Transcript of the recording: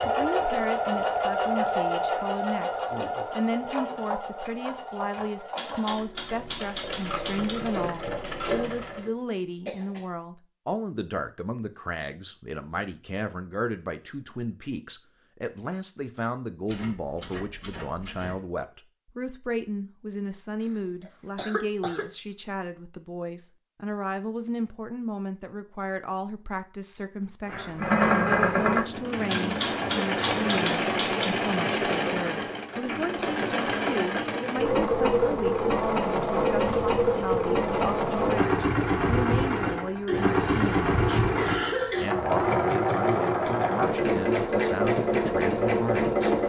The green parrot in its sparkling cage followed next, and then came forth the prettiest, liveliest, smallest, best dressed, and stranger than all, oldest little lady in the world. All in the dark among the crags, in a mighty cavern guarded by 2 twin peaks, at last they found the golden ball for which the Dawnchild wept. Ruth Brayton was in a sunny mood, laughing gaily as she chatted with the boys. An arrival was an important moment that required all her practiced circumspection. There was so much to arrange, so much to remember, and so much to observe. I was going to suggest, too, that it might be a pleasant relief for all of you to accept the hospitality of the Alton Bridge and remain here while you are in the vicinity. And off I went, my way through the arched inn with the sound of the trampling of armies.